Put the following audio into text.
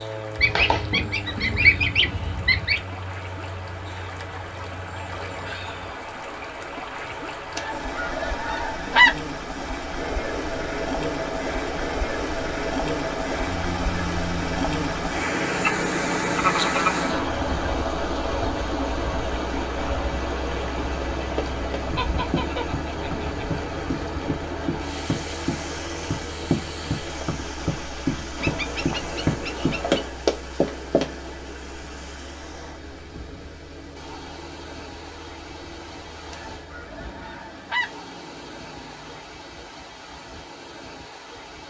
(no speech)